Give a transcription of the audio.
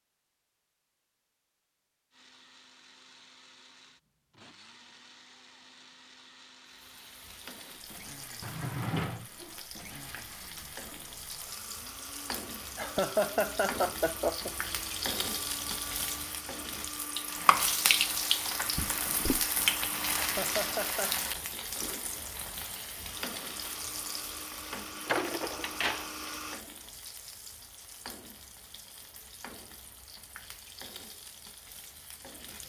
(no speech)